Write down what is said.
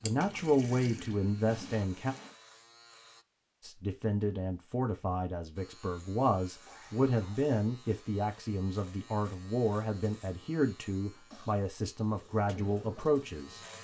The natural way to invest in defended and fortified as Vicksburg was, would have been if the axioms of the art of war had been adhered to by a system of gradual approaches.